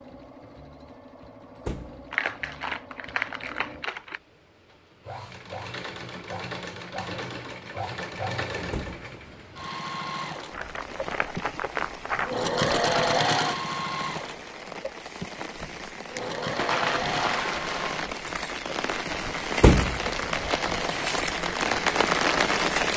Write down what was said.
(no speech)